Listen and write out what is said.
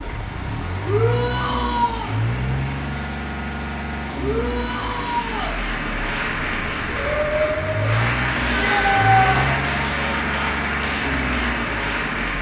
(no speech)